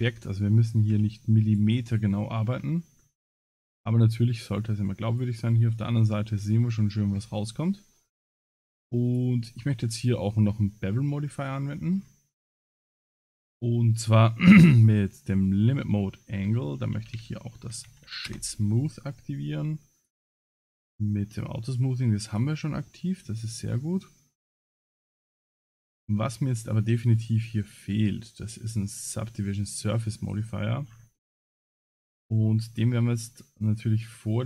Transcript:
Objekt. Also wir müssen hier nicht millimetergenau arbeiten. Aber natürlich sollte es immer glaubwürdig sein. Hier auf der anderen Seite sehen wir schon schön, was rauskommt. Und ich möchte jetzt hier auch noch einen Bevel Modifier anwenden. Und zwar mit dem Limit Mode Angle. Da möchte ich hier auch das Shade Smooth aktivieren. Mit dem Auto Smoothing, das haben wir schon aktiv. Das ist sehr gut. Was mir jetzt aber definitiv hier fehlt, das ist ein Subdivision Surface Modifier. Und den werden wir jetzt natürlich vor